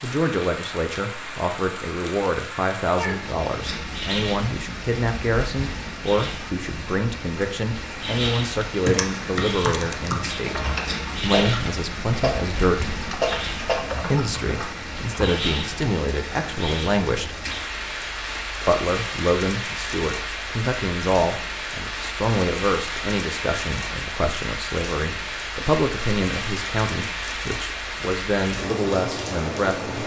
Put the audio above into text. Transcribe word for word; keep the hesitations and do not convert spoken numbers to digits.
The Georgia legislature offered a reward of five thousand dollars to anyone who should kidnap Garrison or who should bring to conviction anyone circulating the Liberator in the state. Money was as plenty as dirt. Industry, instead of being stimulated, actually languished. Butler, Logan, and Stewart, Kentuckians all, and strongly averse to any discussion of the question of slavery. The public opinion of his county, which was then little less than the breath of